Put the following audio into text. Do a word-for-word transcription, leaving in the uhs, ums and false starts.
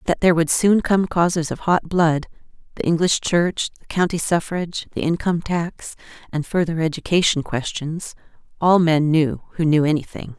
that there would soon come causes of hot blood, the English church, the county suffrage, the income tax, and further education questions, all men knew who knew anything.